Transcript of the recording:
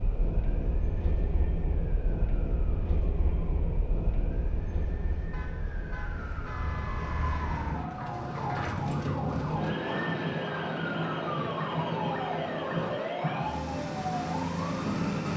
(no speech)